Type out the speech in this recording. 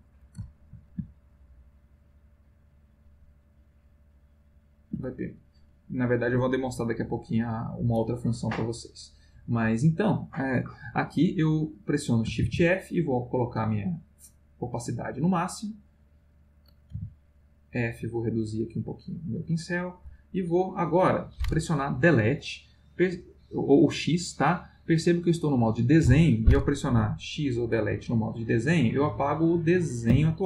Vai ter. Na verdade, eu vou demonstrar daqui a pouquinho uma outra função para vocês. Mas então, aqui eu pressiono Shift F e vou colocar a minha opacidade no máximo. F, vou reduzir aqui um pouquinho o meu pincel. E vou agora pressionar Delete, ou X, tá? Percebo que eu estou no modo de desenho, e ao pressionar X ou Delete no modo de desenho, eu apago o desenho atual.